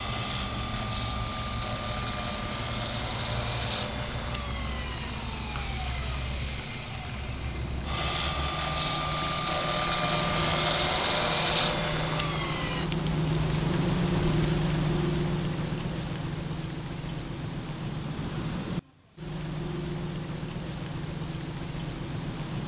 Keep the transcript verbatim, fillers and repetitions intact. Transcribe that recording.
(no speech)